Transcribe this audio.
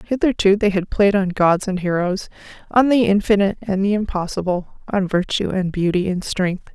Hitherto they had played on gods and heroes, on the infinite and the impossible, on virtue and beauty and strength.